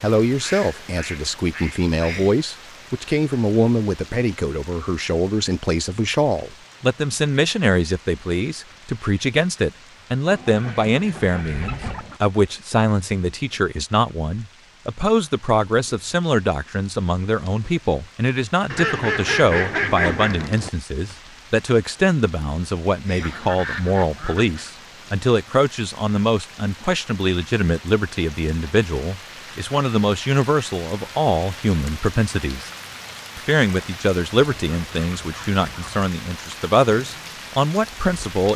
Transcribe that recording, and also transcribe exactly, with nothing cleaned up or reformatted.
"Hello yourself," answered a squeaking female voice, which came from a woman with a petticoat over her shoulders in place of a shawl. "Let them send missionaries, if they please, to preach against it, and let them, by any fair means, of which silencing the teacher is not one, oppose the progress of similar doctrines among their own people. And it is not difficult to show, by abundant instances, that to extend the bounds of what may be called moral police, until it crouches on the most unquestionably legitimate liberty of the individual, is one of the most universal of all human propensities. Interfering with each other's liberty in things which do not concern the interest of others, on what principle